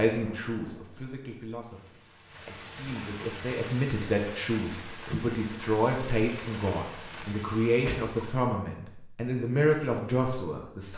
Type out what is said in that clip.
Rising truth of physical philosophy, if they admitted that truth, it would destroy faith in God, in the creation of the firmament, and in the miracle of Joshua, the